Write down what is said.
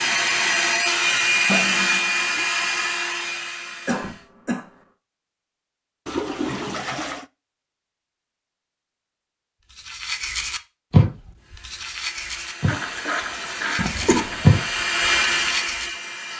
(no speech)